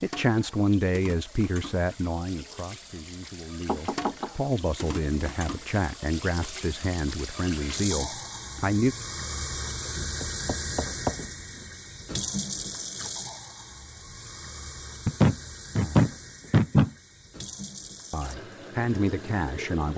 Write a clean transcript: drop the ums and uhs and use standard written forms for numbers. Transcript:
It chanced one day, as Peter sat gnawing across his usual meal, Paul bustled in to have a chat and grasped his hand with friendly zeal. I knew hand me the cash and I